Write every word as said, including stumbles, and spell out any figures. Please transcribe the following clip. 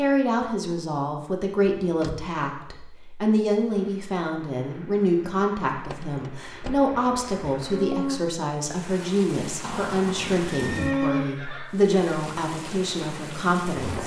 carried out his resolve with a great deal of tact, and the young lady found in renewed contact with him no obstacle to the exercise of her genius for unshrinking inquiry. The general application of her confidence